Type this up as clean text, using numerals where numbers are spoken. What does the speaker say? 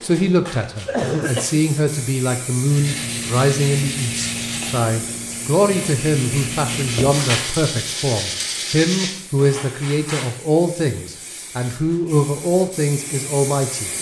So he looked at her, and seeing her to be like the moon rising in the east, cried, "Glory to him who fashioned yonder perfect form, him who is the creator of all things, and who over all things is almighty."